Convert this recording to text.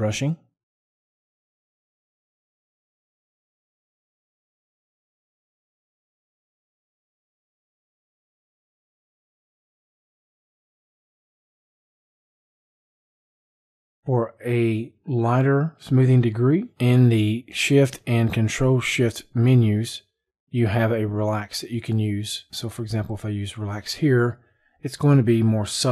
brushing. For a lighter smoothing degree, in the Shift and Control-Shift menus, you have a relax that you can use. So for example, if I use relax here, it's going to be more subtle.